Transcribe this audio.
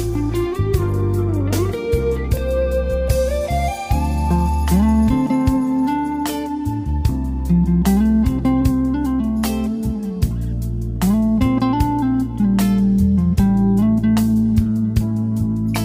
(no speech)